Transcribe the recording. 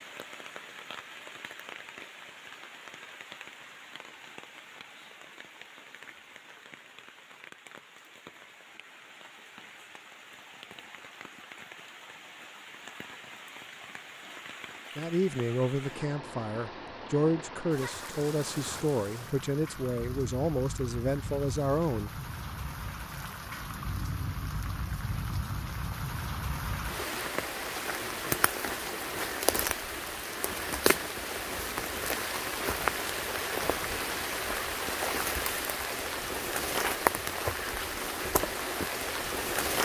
That evening, over the campfire, George Curtis told us his story, which in its way was almost as eventful as our own.